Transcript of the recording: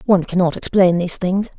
One cannot explain these things.